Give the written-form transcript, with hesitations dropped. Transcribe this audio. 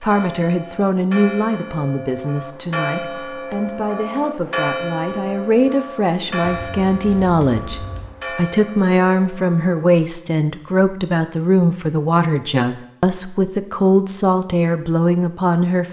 Parmiter had thrown a new light upon the business tonight, and by the help of that light I arrayed afresh my scanty knowledge. I took my arm from her waist and groped about the room for the water jug. Thus, with the cold salt air blowing upon her